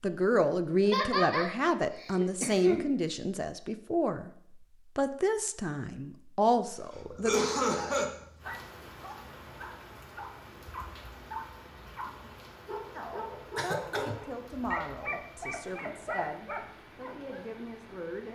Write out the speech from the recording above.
The girl agreed to let her have it on the same conditions as before. But this time, also, Wait till tomorrow, the servant said, but he had given his word.